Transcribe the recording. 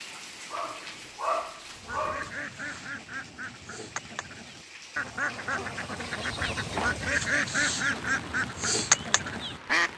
(no speech)